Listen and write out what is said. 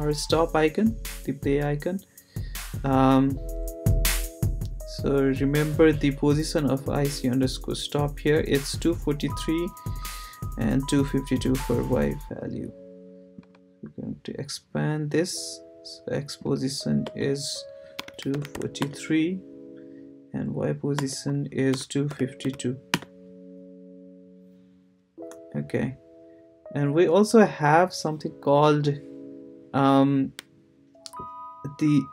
our stop icon, the play icon. So remember the position of IC_stop here, it's 243 and 252 for Y value. We're going to expand this. So X position is 243 and Y position is 252. Okay, and we also have something called the